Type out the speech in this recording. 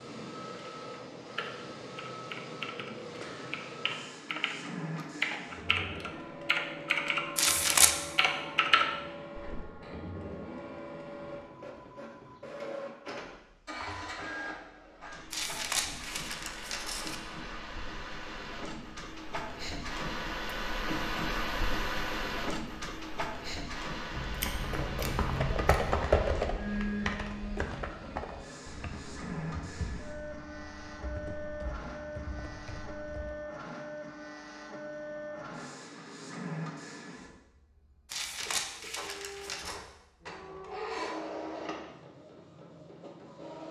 (no speech)